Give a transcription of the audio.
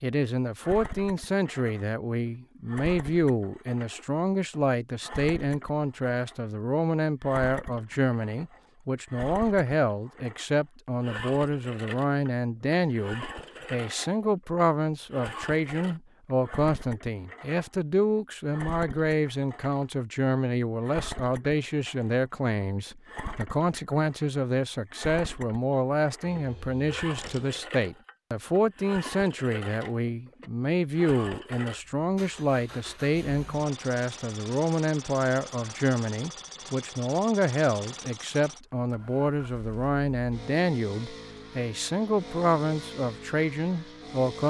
It is in the 14th century that we may view in the strongest light the state and contrast of the Roman Empire of Germany, which no longer held, except on the borders of the Rhine and Danube, a single province of Trajan or Constantine. If the dukes and margraves and counts of Germany were less audacious in their claims, the consequences of their success were more lasting and pernicious to the state. The 14th century that we may view in the strongest light the state and contrast of the Roman Empire of Germany, which no longer held, except on the borders of the Rhine and Danube, a single province of Trajan or